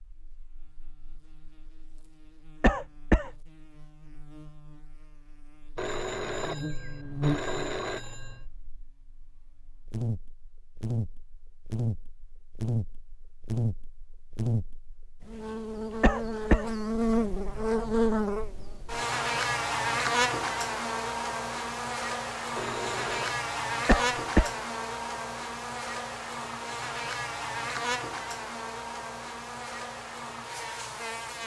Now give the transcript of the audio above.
(no speech)